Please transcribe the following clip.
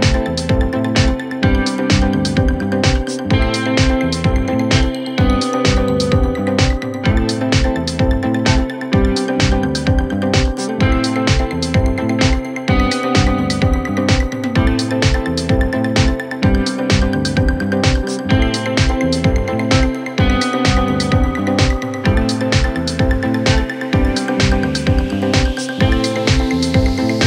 (no speech)